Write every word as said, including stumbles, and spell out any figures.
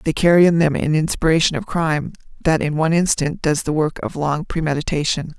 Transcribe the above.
They carry in them an inspiration of crime that in one instant does the work of long premeditation.